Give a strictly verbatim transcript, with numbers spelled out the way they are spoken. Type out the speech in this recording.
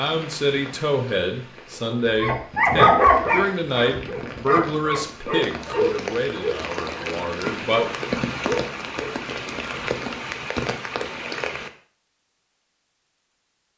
Mound City Towhead, Sunday ten. During the night, burglarious pigs would have raided our waters, but